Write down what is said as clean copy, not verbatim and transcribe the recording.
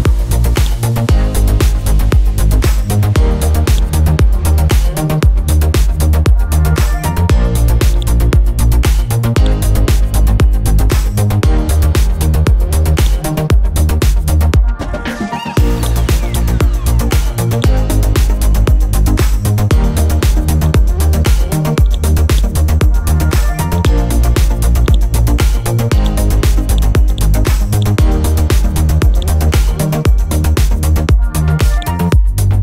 (no speech)